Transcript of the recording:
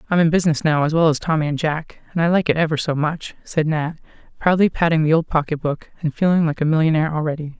I'm in business now as well as Tommy and Jack, and I like it ever so much," said Nat, proudly patting the old pocketbook and feeling like a millionaire already.